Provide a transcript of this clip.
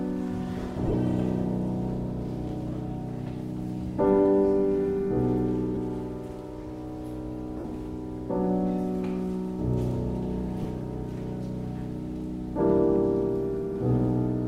(no speech)